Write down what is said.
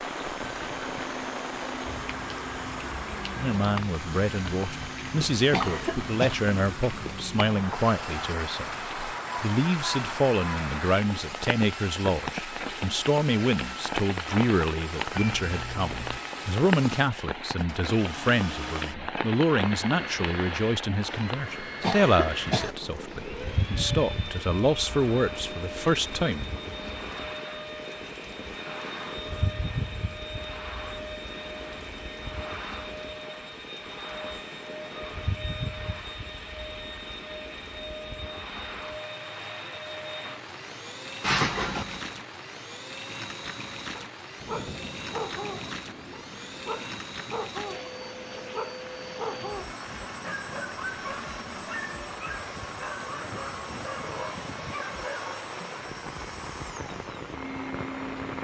A man with bread and water. Mrs. Aircourt put the letter in her pocket, smiling quietly to herself. The leaves had fallen on the grounds at 10 Acres Lodge, and stormy winds told drearily that winter had come. As Roman Catholics and as old friends of Rowena, the Lorings naturally rejoiced in his conversion. "Stella," she said softly, and stopped at a loss for words for the first time.